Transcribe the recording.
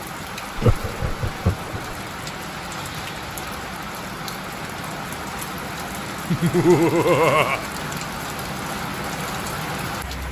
(no speech)